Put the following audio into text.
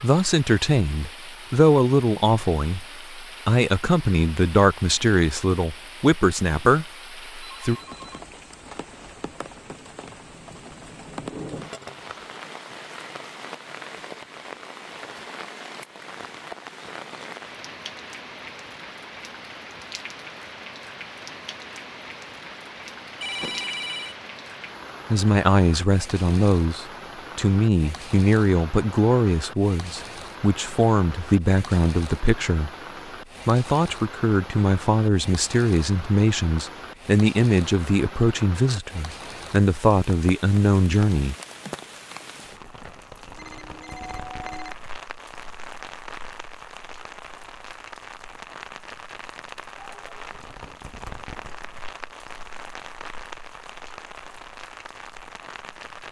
Thus entertained, though a little awfully, I accompanied the dark, mysterious little whippersnapper through as my eyes rested on those, to me, funereal but glorious woods, which formed the background of the picture. My thoughts recurred to my father's mysterious intimations, and the image of the approaching visitor, and the thought of the unknown journey.